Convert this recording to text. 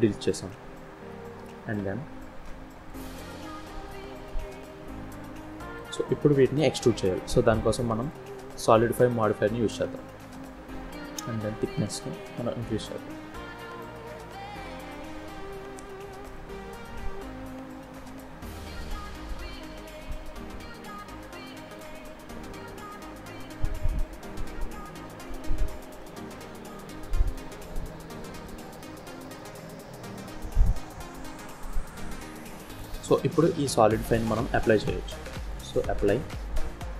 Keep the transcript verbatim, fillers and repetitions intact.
Delete చేసాం. And then so ఇప్పుడు వీటిని ఎక్స్ట్రూడ్ చేయాలి. సో దానికోసం మనం సాలిడిఫై మాడిఫైర్ని యూజ్ చేద్దాం. అండ్ దెన్ థిక్నెస్ని మనం ఇంక్రీజ్ చేద్దాం. సో ఇప్పుడు ఈ సాలిడిఫైని మనం అప్లై చేయొచ్చు. So apply